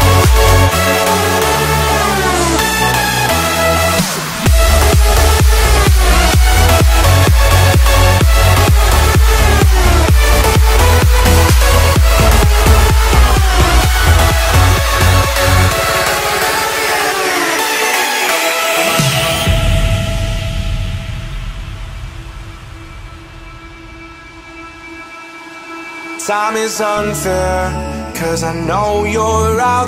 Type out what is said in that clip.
Time is unfair, 'cause I know you're out